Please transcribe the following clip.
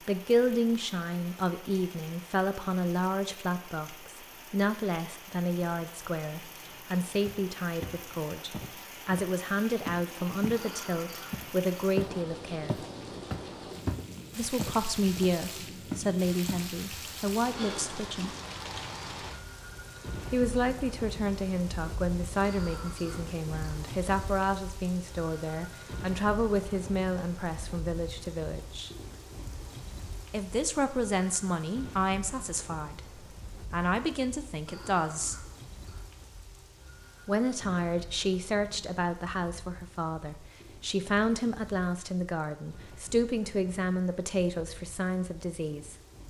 The gilding shine of evening fell upon a large flat box, not less than a yard square, and safely tied with cord, as it was handed out from under the tilt with a great deal of care. "This will cost me dear," said Lady Henry, her white lips twitching. He was likely to return to Hintock when the cider-making season came round, his apparatus being stored there, and travel with his mill and press from village to village. "If this represents money, I am satisfied, and I begin to think it does." When attired, she searched about the house for her father. She found him at last in the garden, stooping to examine the potatoes for signs of disease.